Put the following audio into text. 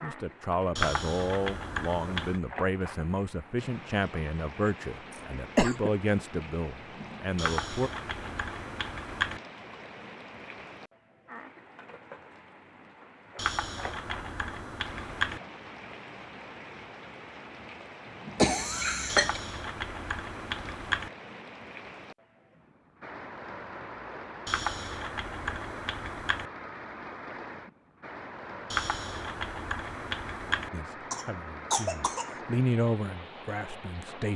Mr. Trollope has all along been the bravest and most efficient champion of virtue and the people against evil, and the report. Leaning over and grasping station.